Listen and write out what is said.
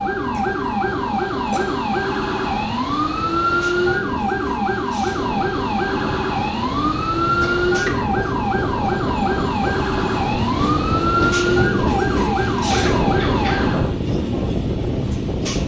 (no speech)